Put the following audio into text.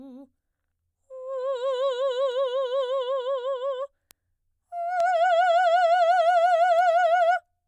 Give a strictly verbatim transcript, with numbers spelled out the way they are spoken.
(no speech)